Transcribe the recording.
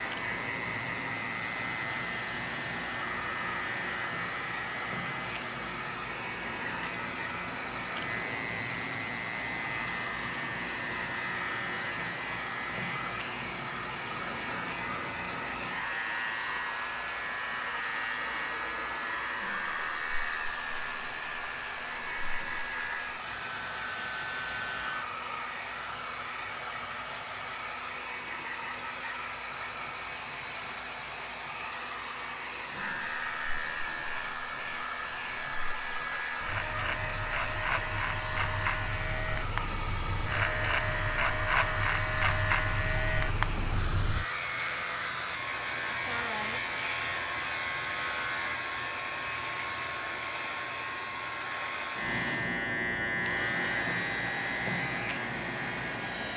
Alright.